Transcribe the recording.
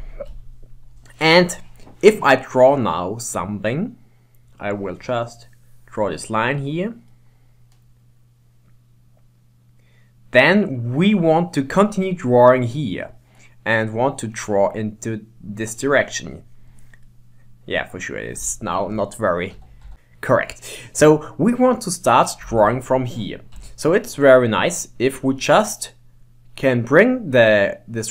And if I draw now something, I will just draw this line here. Then we want to continue drawing here and want to draw into this direction. Yeah, for sure, it's now not very correct. So we want to start drawing from here. So it's very nice if we just can bring this